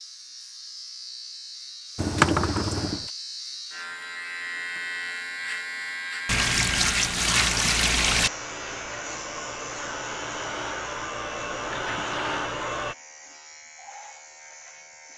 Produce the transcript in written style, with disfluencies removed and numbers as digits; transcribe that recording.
(no speech)